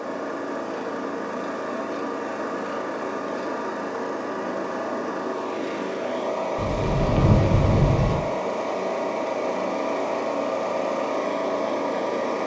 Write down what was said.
(no speech)